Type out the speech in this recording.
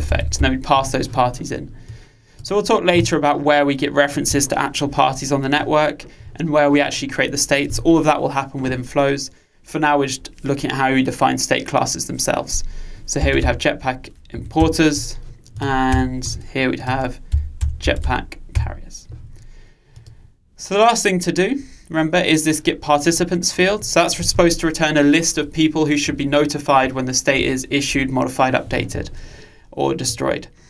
effect, and then we pass those parties in. So we'll talk later about where we get references to actual parties on the network and where we actually create the states. All of that will happen within flows. For now, we're just looking at how we define state classes themselves. So here we'd have Jetpack importers, and here we'd have Jetpack carriers. So the last thing to do, remember, is this get participants field. So that's supposed to return a list of people who should be notified when the state is issued, modified, updated, or destroyed.